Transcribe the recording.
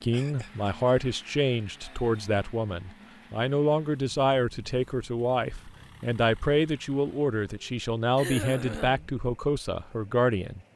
King, my heart is changed towards that woman. I no longer desire to take her to wife, and I pray that you will order that she shall now be handed back to Hokosa, her guardian.